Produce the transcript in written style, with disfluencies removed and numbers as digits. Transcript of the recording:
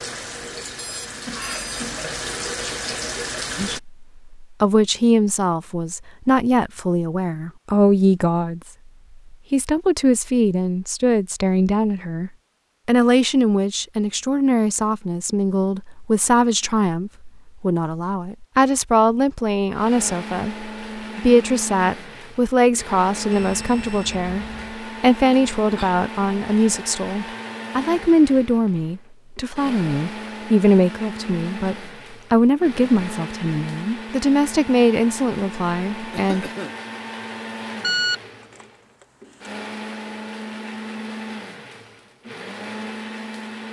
of which he himself was not yet fully aware. Oh, ye gods! He stumbled to his feet and stood staring down at her. An elation in which an extraordinary softness mingled with savage triumph would not allow it. Ada sprawled limply on a sofa. Beatrice sat with legs crossed in the most comfortable chair, and Fanny twirled about on a music stool. "I'd like men to adore me, to flatter me, even to make love to me, but I would never give myself to any man." The domestic made insolent reply, and